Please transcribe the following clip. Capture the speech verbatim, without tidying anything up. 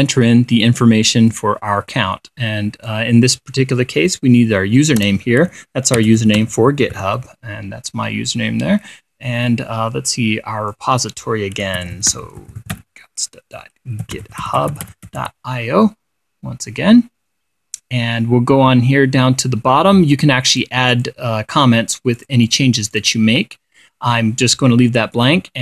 enter in the information for our account. And uh, in this particular case, we need our username here. That's our username for GitHub, and that's my username there. And uh, let's see our repository again. So guts dot github dot i o once again. And we'll go on here down to the bottom. You can actually add uh, comments with any changes that you make. I'm just going to leave that blank.